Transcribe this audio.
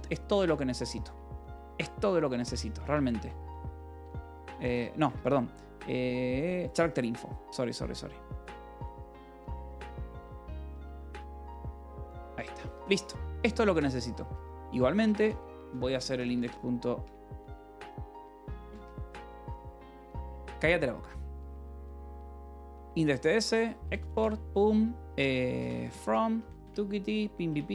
es todo lo que necesito. Es todo lo que necesito, realmente. No, perdón. Character info. Sorry. Ahí está. Listo. Esto es lo que necesito. Igualmente, voy a hacer el index. Cállate la boca. Index TS, export, pum, from, tukiti, pim,